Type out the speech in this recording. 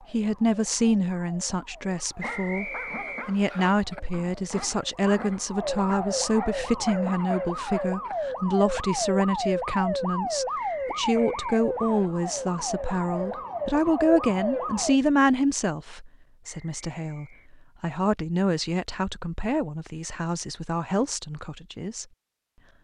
He had never seen her in such dress before, and yet now it appeared as if such elegance of attire was so befitting her noble figure and lofty serenity of countenance that she ought to go always thus apparelled. "But I will go again and see the man himself," said Mr. Hale. "I hardly know as yet how to compare one of these houses with our Helston cottages."